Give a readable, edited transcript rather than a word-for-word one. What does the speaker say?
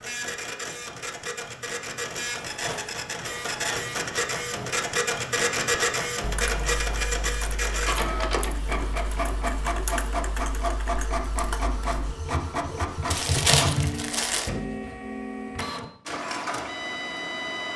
(no speech)